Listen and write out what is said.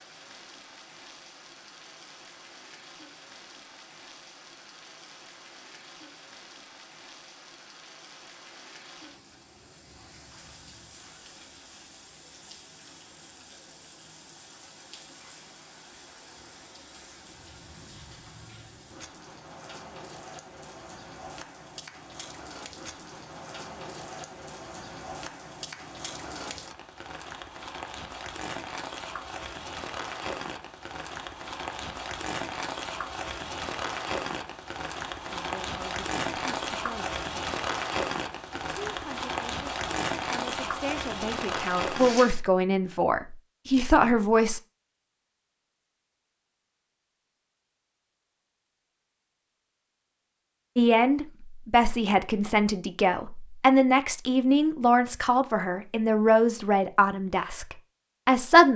Bank account were worth going in for. He thought her voice In the end, Bessie had consented to go, and the next evening Lawrence called for her in the rose-red autumn dusk. As suddenly